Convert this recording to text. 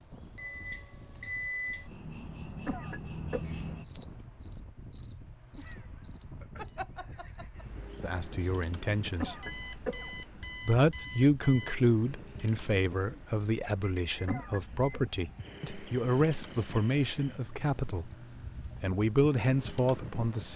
as to your intentions, but you conclude in favor of the abolition of property. You arrest the formation of capital, and we build henceforth upon the